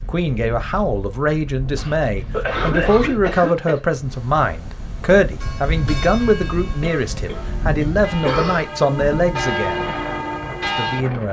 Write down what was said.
Queen gave a howl of rage and dismay, and before she recovered her presence of mind, Curdie, having begun with the group nearest him, had 11 of the knights on their legs again. The inroad